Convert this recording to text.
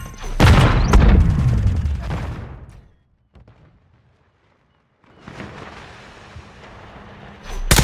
(no speech)